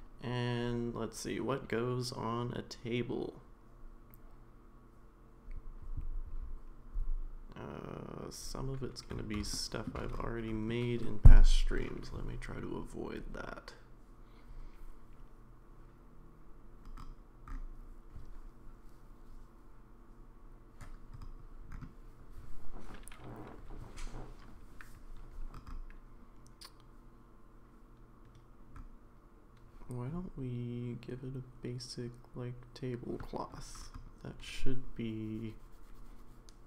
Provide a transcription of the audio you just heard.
And let's see, what goes on a table? Some of it's going to be stuff I've already made in past streams. Let me try to avoid that. Why don't we give it a basic like tablecloth? That should be